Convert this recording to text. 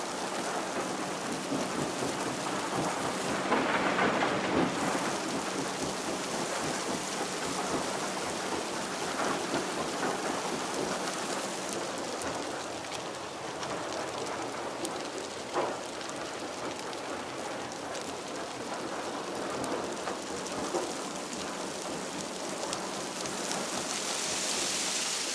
(no speech)